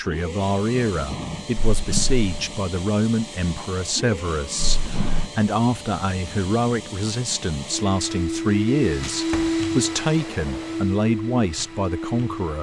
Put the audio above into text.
of our era. It was besieged by the Roman Emperor Severus, and after a heroic resistance lasting 3 years, was taken and laid waste by the conqueror